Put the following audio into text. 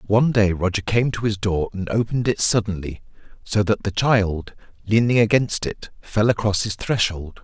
One day Roger came to his door and opened it suddenly, so that the child, leaning against it, fell across his threshold.